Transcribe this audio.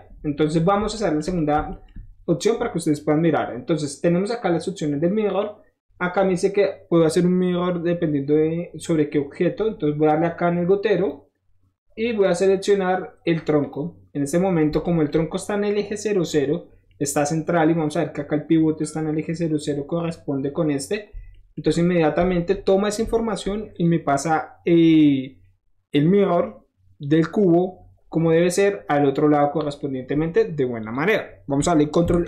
Entonces vamos a hacer la segunda opción para que ustedes puedan mirar. Entonces tenemos acá las opciones del mirror. Acá me dice que puedo hacer un mirror dependiendo de sobre qué objeto. Entonces voy a darle acá en el gotero y voy a seleccionar el tronco. En este momento, como el tronco está en el eje 0, 0, está central, y vamos a ver que acá el pivote está en el eje 0, 0, corresponde con este. Entonces inmediatamente toma esa información y me pasa el mirror del cubo como debe ser al otro lado correspondientemente de buena manera. Vamos a darle control